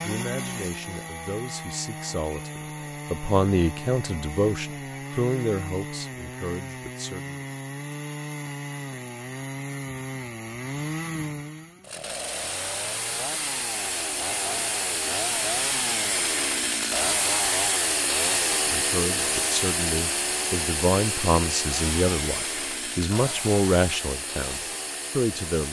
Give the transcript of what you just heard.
the imagination of those who seek solitude, upon the account of devotion, filling their hopes and courage with certainty. Certainty of divine promises in the other life is much more rationally founded, contrary to their